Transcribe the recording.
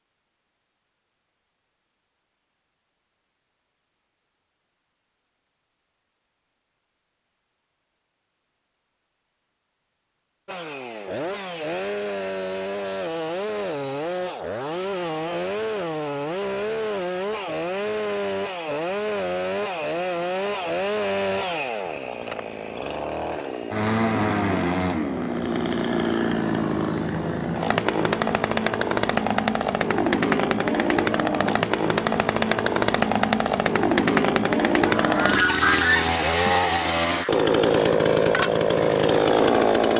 (no speech)